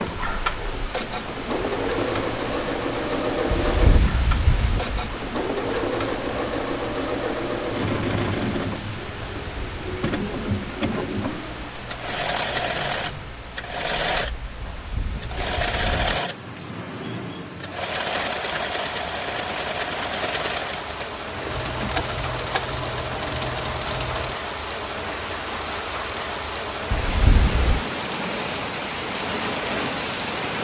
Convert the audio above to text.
(no speech)